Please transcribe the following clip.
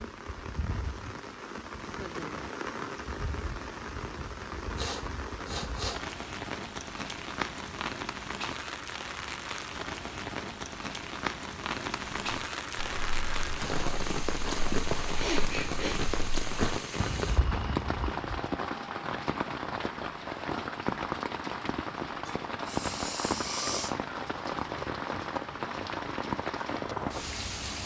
Mhm.